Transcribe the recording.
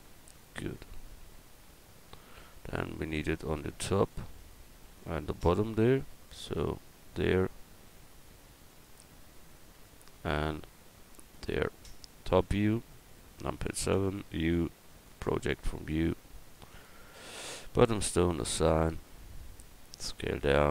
Good. Then we need it on the top and the bottom there, so there and there. Top view, numpad 7, view, project from view, bottom stone assign, scale down.